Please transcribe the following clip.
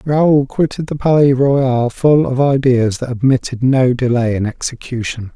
Raoul quitted the Palais Royal full of ideas that admitted no delay in execution.